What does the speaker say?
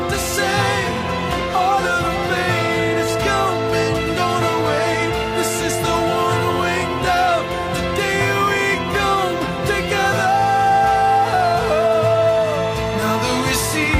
(no speech)